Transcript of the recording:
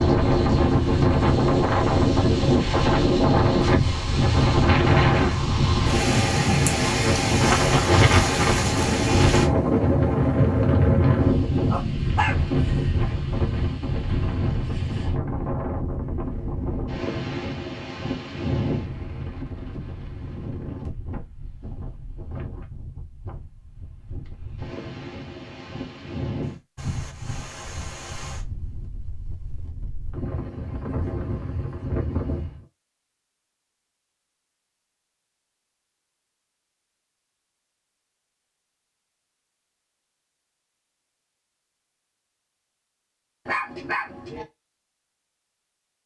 (no speech)